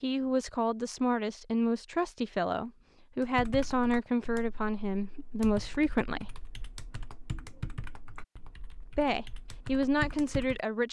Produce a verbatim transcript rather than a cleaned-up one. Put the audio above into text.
he who was called the smartest and most trusty fellow, who had this honor conferred upon him the most frequently. B. He was not considered a rich